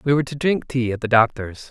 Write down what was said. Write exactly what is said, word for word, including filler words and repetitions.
We were to drink tea at the doctor's.